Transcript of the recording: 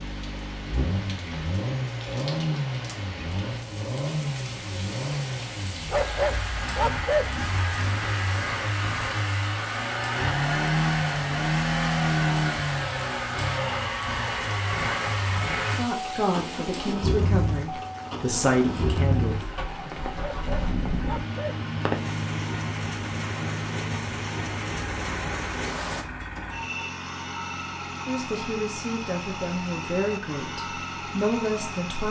Thank God for the king's recovery. The sight of the candle. Those that he received of them were very great, no less than 12.